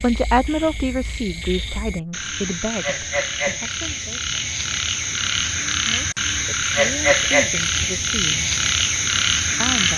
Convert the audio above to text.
When the Admiralty received these tidings, it begged its experienced agents to receive, and